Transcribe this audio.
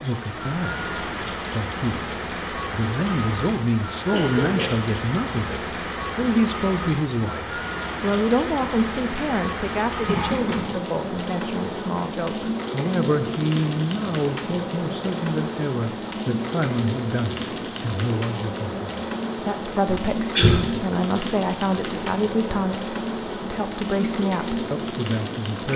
Look at that. Thought he. The land is all being stolen and I shall get none of it. So he spoke to his wife. Well, you don't often see parents take after the children, said Bolton, answering a small joke. However, he now felt more certain than ever that Simon had done it, and he was devoted. That's Brother Peck's view, and I must say I found it decidedly tonic. It helped to brace me up. Up to that,